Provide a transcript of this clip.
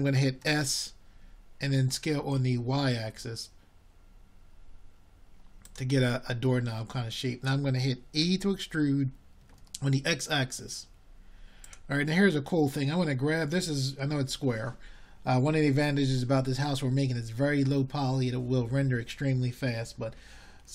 I'm going to hit S and then scale on the Y-axis to get a doorknob kind of shape. Now I'm going to hit E to extrude on the X-axis. All right, now here's a cool thing. I want to grab, this is, I know it's square. One of the advantages about this house we're making is very low poly. It will render extremely fast, but